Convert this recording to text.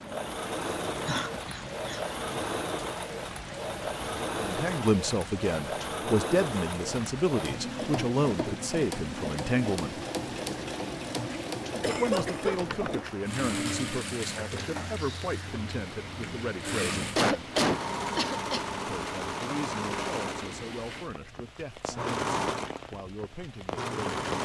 Entangle himself again was deadening the sensibilities, which alone could save him from entanglement. When was the fatal coquetry inherent in superfluous authorship ever quite content with the ready phrase and fact? The reason your poets are so well furnished with death scenes, while your painting is